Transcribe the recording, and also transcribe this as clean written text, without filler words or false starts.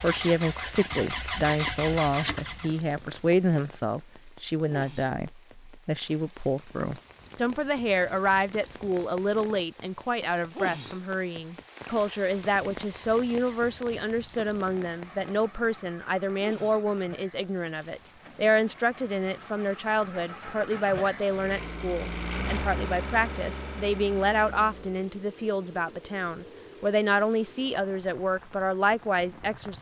for she had been sickly, dying so long that he had persuaded himself she would not die, that she would pull through. Jumper the Hare arrived at school a little late and quite out of breath from hurrying. Culture is that which is so universally understood among them that no person, either man or woman, is ignorant of it. They are instructed in it from their childhood, partly by what they learn at school, and partly by practice, they being let out often into the fields about the town, where they not only see others at work, but are likewise exercised